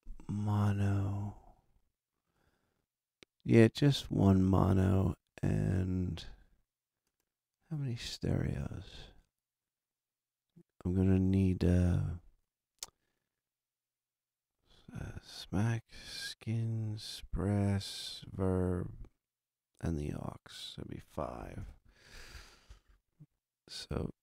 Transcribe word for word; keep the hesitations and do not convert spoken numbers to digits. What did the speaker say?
mono. Yeah, just one mono. And how many stereos? I'm gonna need uh, uh, smack, skins, brass, verb, and the aux. That'd be five. So